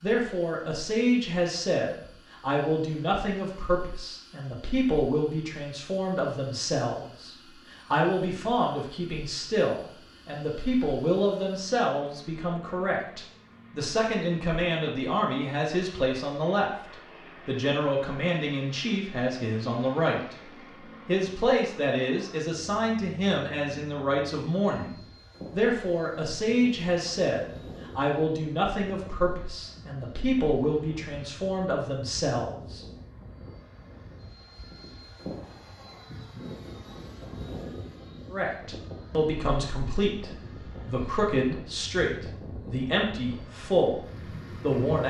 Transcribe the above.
Therefore, a sage has said, I will do nothing of purpose, and the people will be transformed of themselves. I will be fond of keeping still, and the people will of themselves become correct. The second in command of the army has his place on the left. The general commanding in chief has his on the right. His place, that is assigned to him as in the rites of mourning. Therefore, a sage has said, I will do nothing of purpose, and the people will be transformed of themselves. Correct becomes complete, the crooked straight, the empty full, the worn